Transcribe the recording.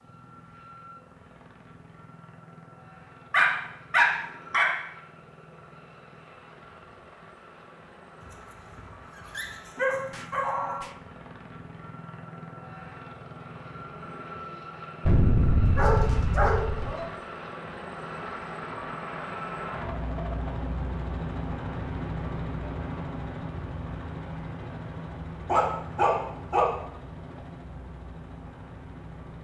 (no speech)